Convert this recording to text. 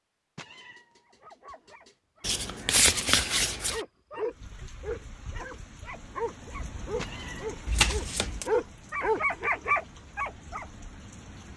(no speech)